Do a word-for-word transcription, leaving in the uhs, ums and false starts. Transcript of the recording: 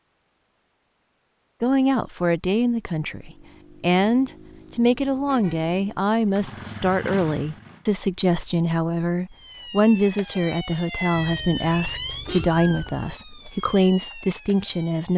Going out for a day in the country, and to make it a long day, I must start early. This suggestion, however, one visitor at the hotel has been asked to dine with us, who claims distinction as